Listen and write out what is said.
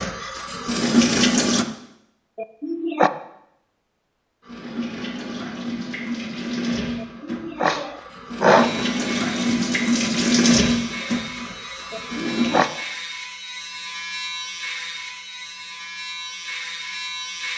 (no speech)